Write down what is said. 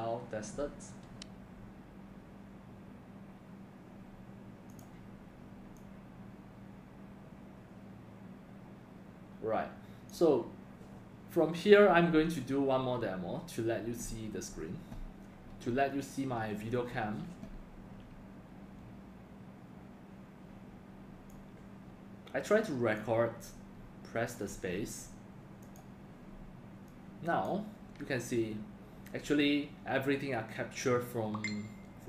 Now tested. Right, so from here I'm going to do one more demo to let you see the screen, to let you see my video cam. I try to record, press the space. Now you can see actually everything I captured from